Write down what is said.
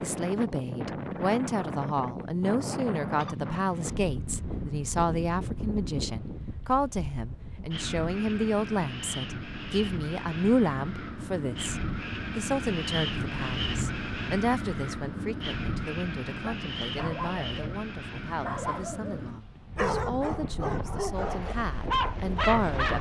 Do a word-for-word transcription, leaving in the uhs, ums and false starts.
The slave obeyed, went out of the hall, and no sooner got to the palace gates than he saw the African magician, called to him, and showing him the old lamp, said, "Give me a new lamp for this." The Sultan returned to the palace, and after this went frequently to the window to contemplate and admire the wonderful palace of his son-in-law. It was all the jewels the Sultan had, and borrowed